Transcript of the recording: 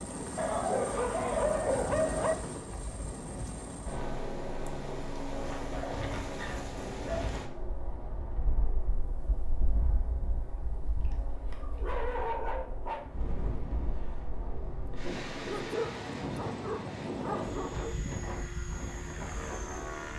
(no speech)